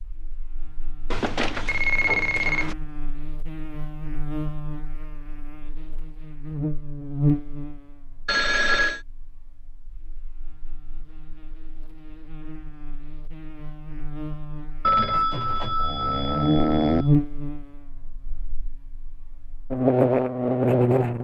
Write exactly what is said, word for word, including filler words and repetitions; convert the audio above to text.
(no speech)